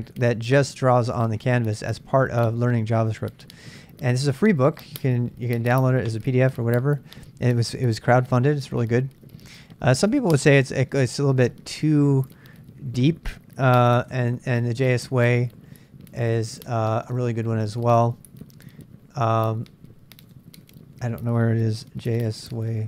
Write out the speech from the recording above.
that just draws on the canvas as part of learning JavaScript. And this is a free book. You can download it as a PDF or whatever. And it was crowdfunded. It's really good. Some people would say it's a little bit too deep, and the JS Way is a really good one as well. I don't know where it is. JS Way.